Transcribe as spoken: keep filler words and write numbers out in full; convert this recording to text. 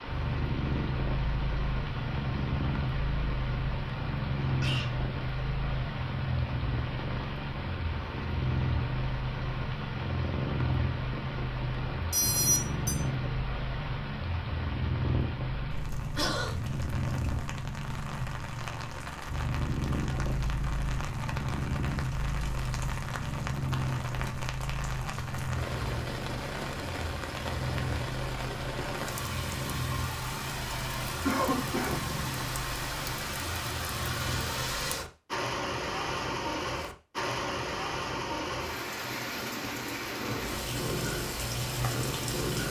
(no speech)